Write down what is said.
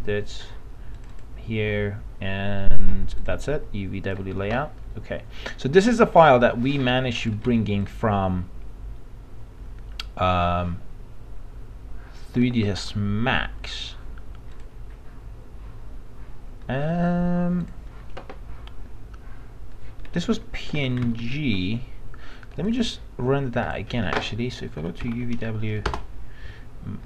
it here, and that's it. UVW layout. Okay, so this is a file that we managed to bring in from 3ds Max. This was PNG. Let me just run that again actually. So if I go to UVW